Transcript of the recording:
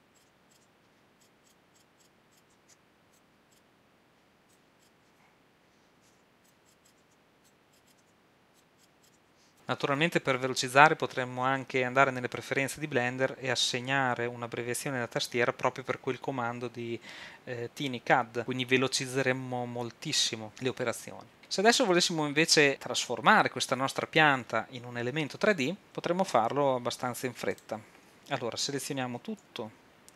Naturalmente per velocizzare potremmo anche andare nelle preferenze di Blender e assegnare un'abbreviazione della tastiera proprio per quel comando di TinyCAD, quindi velocizzeremmo moltissimo le operazioni. Se adesso volessimo invece trasformare questa nostra pianta in un elemento 3D, potremmo farlo abbastanza in fretta. Allora selezioniamo tutto,